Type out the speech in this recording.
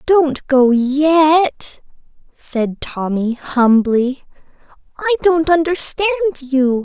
"Don't go yet," said Tommy humbly. "I don't understand you.